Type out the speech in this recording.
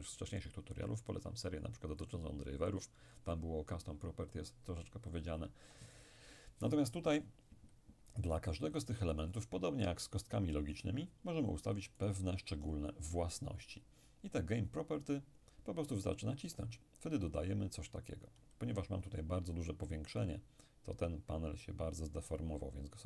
z wcześniejszych tutorialów, polecam serię na przykład dotyczącą driverów, tam było o custom properties troszeczkę powiedziane. Natomiast tutaj dla każdego z tych elementów, podobnie jak z kostkami logicznymi, możemy ustawić pewne szczególne własności. I te game property po prostu wystarczy nacisnąć. Wtedy dodajemy coś takiego. Ponieważ mam tutaj bardzo duże powiększenie, to ten panel się bardzo zdeformował, więc go